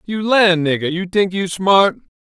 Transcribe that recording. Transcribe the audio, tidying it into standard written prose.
You land nigga, you think you smart?